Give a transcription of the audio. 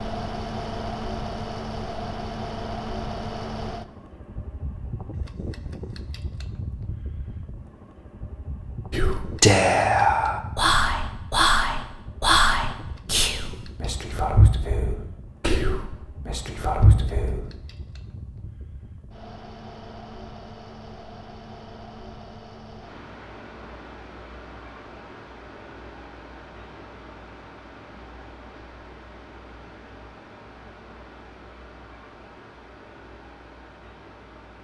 You dare. Why? Q. Mystery follows the veil. Q. Mystery follows the veil.